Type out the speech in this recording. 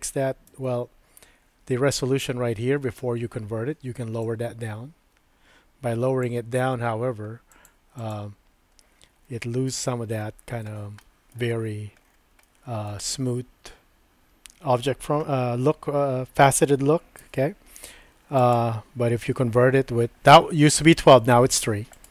that, well, the resolution right here before you convert it, you can lower that down. By lowering it down, however, it loses some of that kind of very smooth object from faceted look. Okay, but if you convert it with, that used to be 12, now it's 3.